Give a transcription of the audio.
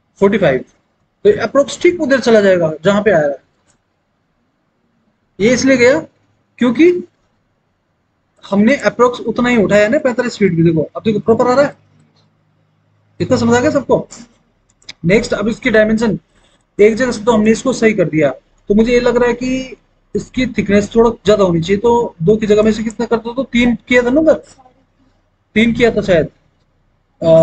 45, तो अप्रोक्स ठीक उधर चला जाएगा जहां पे आया है। ये इसलिए गया क्योंकि हमने अप्रोक्स उतना ही उठाया ना 45 फीट भी। देखो अब देखो प्रॉपर आ रहा है, इतना समझ आ गया सबको। नेक्स्ट अब इसकी डायमेंशन एक जगह से तो हमने इसको सही कर दिया, तो मुझे ये लग रहा है कि इसकी थिकनेस थोड़ा ज्यादा होनी चाहिए, तो 2 की जगह में से कितना कर दो, तो 3 किया था ना, 3 किया था शायद।